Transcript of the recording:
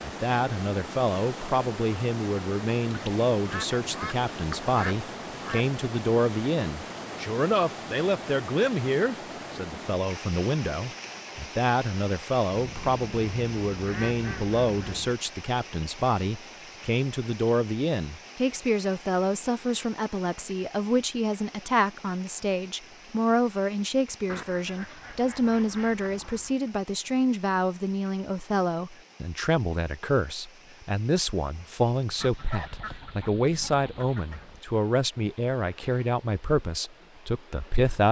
That another fellow, probably him who had remained below to search the captain's body, came to the door of the inn. "Sure enough, they left their glim here," said the fellow from the window. At that another fellow, probably him who had remained below to search the captain's body, came to the door of the inn. "Shakespeare's Othello suffers from epilepsy, of which he has an attack on the stage. Moreover, in Shakespeare's version, Desdemona's murder is preceded by the strange vow of the kneeling Othello," and trembled at a curse, and this one falling so pat, like a wayside omen, to arrest me ere I carried out my purpose, took the pith out